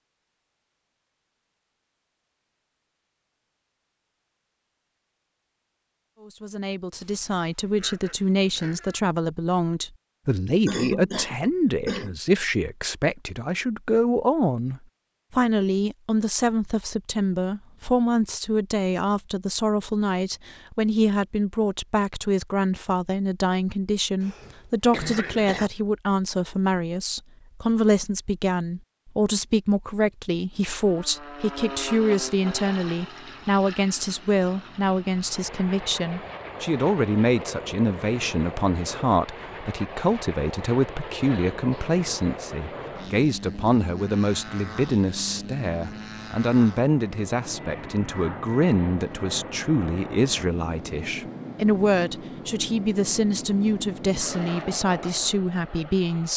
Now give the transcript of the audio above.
The host was unable to decide to which of the two nations the traveller belonged. The lady attended as if she expected I should go on. Finally, on the 7th of September, 4 months to a day after the sorrowful night when he had been brought back to his grandfather in a dying condition, the doctor declared that he would answer for Marius. Convalescence began. Or to speak more correctly, he fought. He kicked furiously internally, now against his will, now against his conviction. She had already made such innovation upon his heart that he cultivated her with peculiar complacency, gazed upon her with a most libidinous stare, and unbended his aspect into a grin that was truly Israelitish. In a word, should he be the sinister mute of destiny beside these two happy beings?